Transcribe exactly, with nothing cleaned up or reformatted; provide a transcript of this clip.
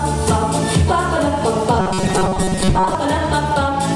(no speech)